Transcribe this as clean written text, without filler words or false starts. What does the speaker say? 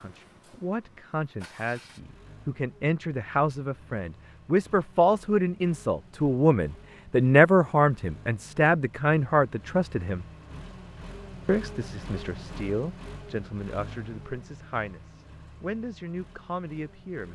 What conscience has he who can enter the house of a friend, whisper falsehood and insult to a woman that never harmed him, and stab the kind heart that trusted him? This is Mr. Steele, gentleman usher to the Prince's Highness. When does your new comedy appear,